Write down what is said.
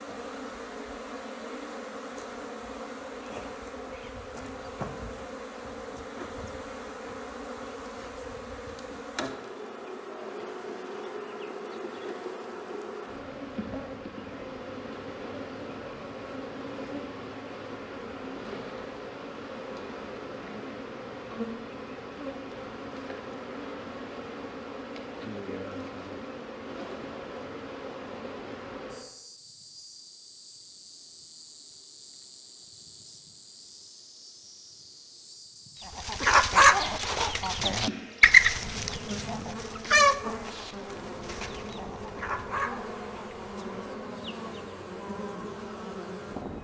(no speech)